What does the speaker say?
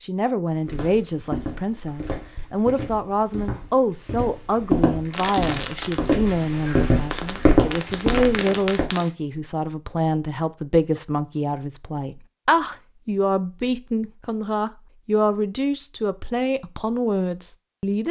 She never went into rages like the princess, and would have thought Rosamond, oh, so ugly and vile if she had seen her in younger fashion. It was the very littlest monkey who thought of a plan to help the biggest monkey out of his plight. Ah, you are beaten, Conrad. You are reduced to a play upon words.